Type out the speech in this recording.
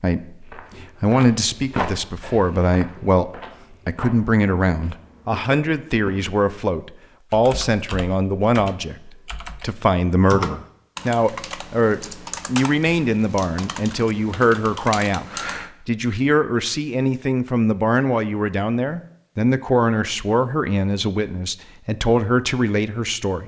I wanted to speak of this before, but I couldn't bring it around. 100 theories were afloat, all centering on the one object, to find the murderer. Now, you remained in the barn until you heard her cry out. Did you hear or see anything from the barn while you were down there? Then the coroner swore her in as a witness and told her to relate her story.